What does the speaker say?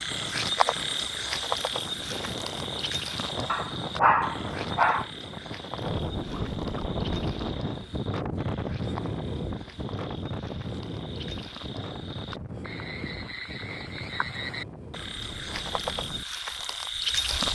(no speech)